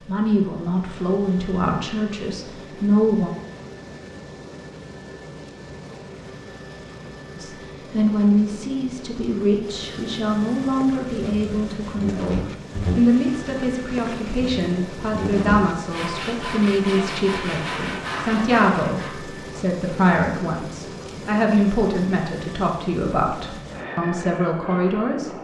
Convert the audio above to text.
Money will not flow into our churches. No one. And when we cease to be rich, we shall no longer be able to control. In the midst of his preoccupation, Padre Damaso struck the maiden's cheek lightly. "Santiago," said the friar at once, "I have an important matter to talk to you about." Along several corridors,